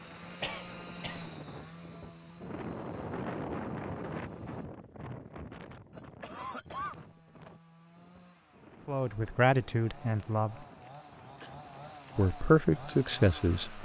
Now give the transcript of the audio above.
Flowed with gratitude and love. Were perfect successes.